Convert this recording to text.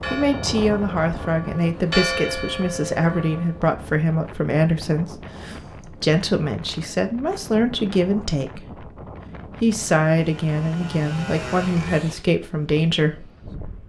He made tea on the hearthrug and ate the biscuits which Mrs. Aberdeen had brought for him up from Anderson's. "Gentlemen," she said, "must learn to give and take." He sighed again and again, like one who had escaped from danger.